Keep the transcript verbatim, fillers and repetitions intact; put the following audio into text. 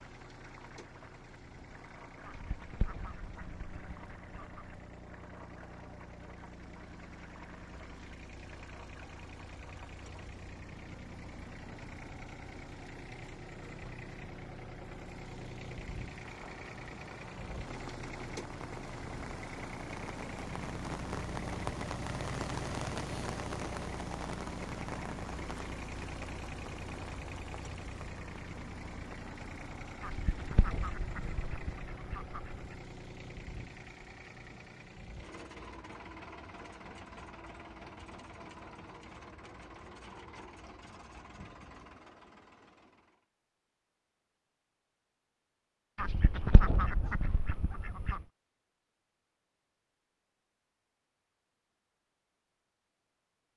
(no speech)